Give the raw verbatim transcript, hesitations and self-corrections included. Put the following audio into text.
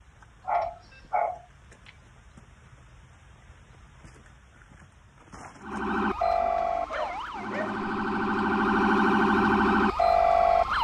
(no speech)